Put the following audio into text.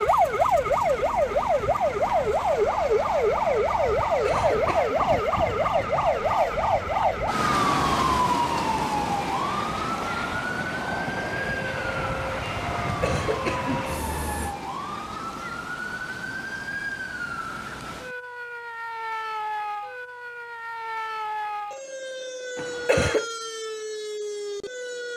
(no speech)